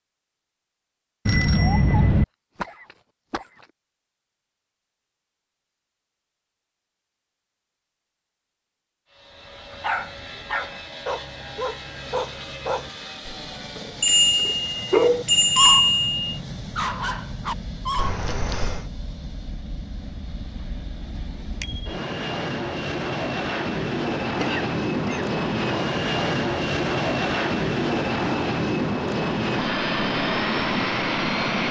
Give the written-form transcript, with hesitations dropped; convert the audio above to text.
(no speech)